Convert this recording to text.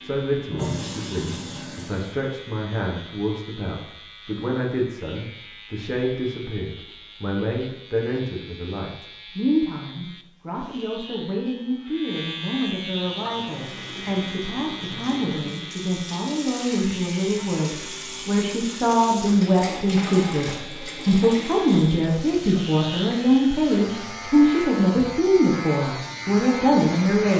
So little to drink that I stretched my hand towards the bell, but when I did so, the shade disappeared. My maid then entered with a light. Meantime, Graciosa waited in fear in the moment of her arrival, and to pass the time away, she went all alone into a little wood, where she sobbed and wept in secret, until suddenly there appeared before her a young page whom she had never seen before, or had done in her age.